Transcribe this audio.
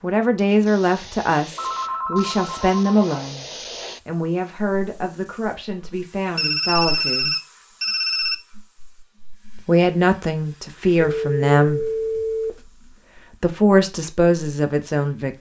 Whatever days are left to us, we shall spend them alone, and we have heard of the corruption to be found in solitude. We had nothing to fear from them. The forest disposes of its own victims.